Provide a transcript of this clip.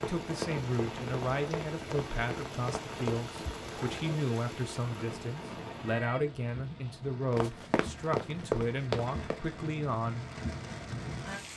took the same route, and arriving at a footpath across the fields, which he knew after some distance, led out again into the road, struck into it, and walked quickly on.